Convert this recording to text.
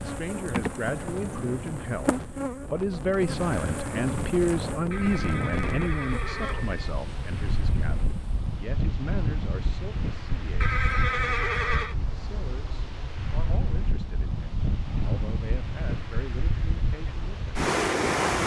The stranger has gradually improved in health, but is very silent and appears uneasy when anyone except myself enters his cabin. Yet his manners are so facetious. The sailors are all interested in him, although they have had very little communication with him.